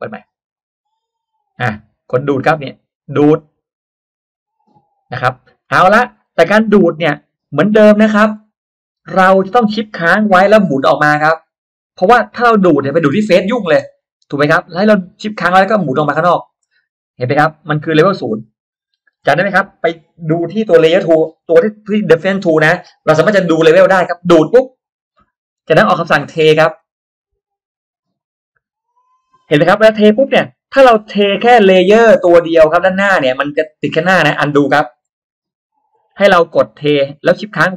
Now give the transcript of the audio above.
เปิดใหม่กดดูดครับเนี่ยดูดนะครับเอาละแต่การดูดเนี่ยเหมือนเดิมนะครับเราจะต้องชิปค้างไว้แล้วหมุนออกมาครับเพราะว่าถ้าเราดูดเนี่ยไปดูดที่เฟซยุ่งเลยถูกไหมครับให้เราชิปค้างไว้แล้วก็หมุนออกมาข้างนอกเห็นไหมครับมันคือเลเวล0จำได้ไหมครับไปดูที่ตัว layer 2ตัวที่ defense 2นะเราสามารถจะดูเลเวลได้ครับดูดปุ๊บจากนั้นออกคำสั่งเทครับเห็นไหมครับแล้วเทปุ๊บเนี่ยถ้าเราเทแค่เลเยอร์ตัวเดียวครับด้านหน้าเนี่ยมันจะติดแค่หน้านะอันดูครับให้เรากดเทแล้วชิปค้าง